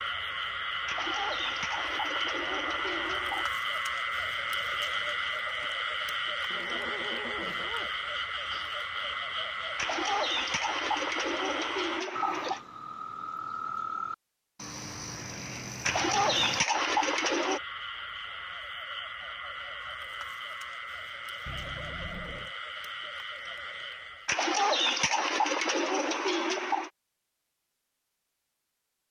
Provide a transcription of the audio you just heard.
(no speech)